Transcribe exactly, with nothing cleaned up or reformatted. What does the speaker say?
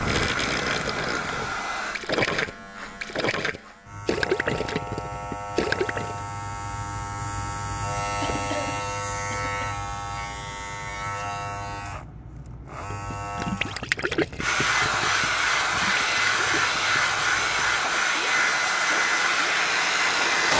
(no speech)